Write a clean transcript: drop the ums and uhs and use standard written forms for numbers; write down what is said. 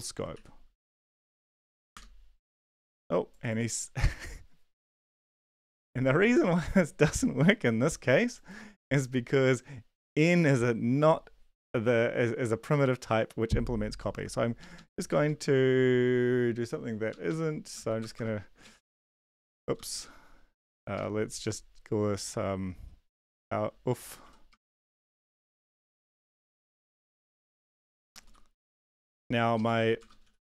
scope. Oh, and he's and the reason why this doesn't work in this case is because n is a primitive type which implements copy. So I'm just going to do something that isn't. So I'm just gonna, oops, let's just call this oof. Now my